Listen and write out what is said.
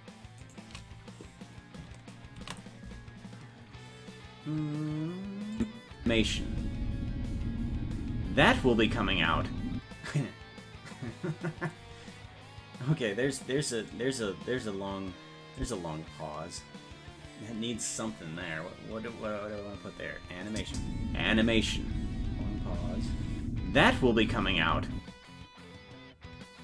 That will be coming out. Okay, there's a long pause. That needs something there. What do I want to put there? Animation. Long pause. That will be coming out.